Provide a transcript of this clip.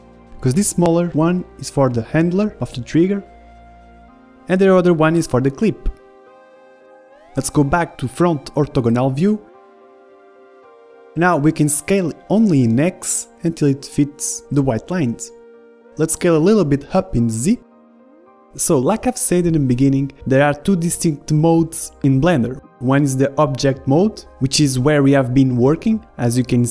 because this smaller one is for the handler of the trigger and the other one is for the clip. Let's go back to front orthogonal view. Now we can scale only in X until it fits the white lines. Let's scale a little bit up in Z. So, like I've said in the beginning, there are two distinct modes in Blender. One is the object mode, which is where we have been working. As you can